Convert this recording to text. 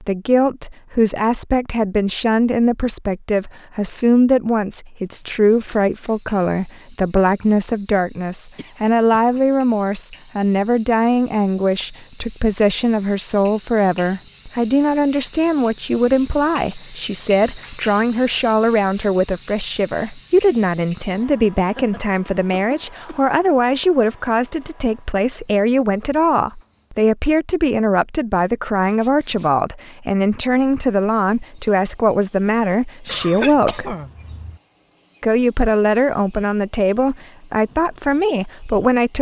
The guilt, whose aspect had been shunned in the perspective, assumed at once its true frightful color, the blackness of darkness, and a lively remorse, a never-dying anguish, took possession of her soul forever. "I do not understand what you would imply," she said, drawing her shawl around her with a fresh shiver. "You did not intend to be back in time for the marriage, or otherwise you would have caused it to take place ere you went at all." They appeared to be interrupted by the crying of Archibald, and then turning to the lawn to ask what was the matter, she awoke. "Go you put a letter open on the table? I thought for me, but when I took